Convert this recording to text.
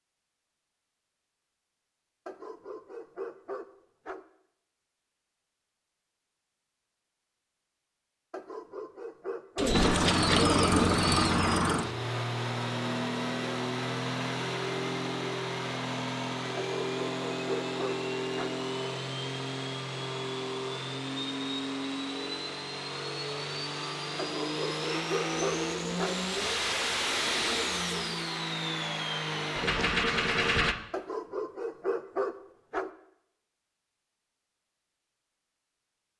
(no speech)